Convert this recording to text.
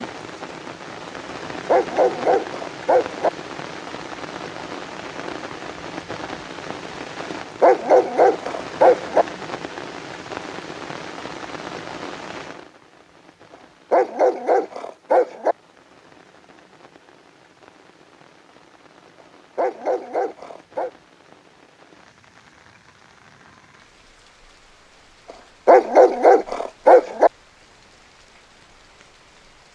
(no speech)